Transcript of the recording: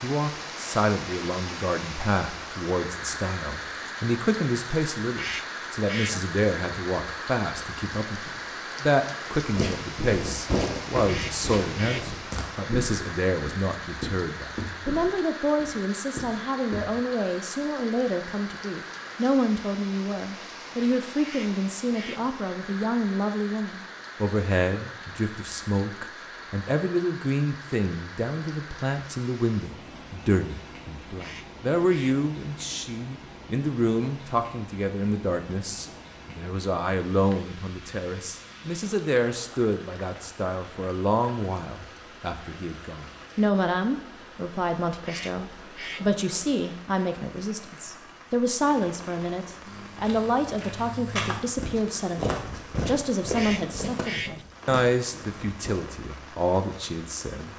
He walked silently along the garden path towards the stile, and he quickened his pace a little, so that Mrs. Adair had to walk fast to keep up with him. That quickening of the pace was a sort of answer, but Mrs. Adair was not deterred by it. "Remember that boys who insist on having their own way sooner or later come to grief. No one told me you were, but you have frequently been seen at the opera with a young and lovely woman." Overhead, a drift of smoke, and every little green thing, down to the plants in the window, dirty and black. There were you and she in the room, talking together in the darkness. There was I alone upon the terrace. Mrs. Adair stood by that stile for a long while after he had gone. "No, madame," replied Monte Cristo, "but you see I make no resistance." There was silence for a minute, and the light of the talking cricket disappeared suddenly, just as if someone had snuffed it out. He recognized the futility of all that she had said.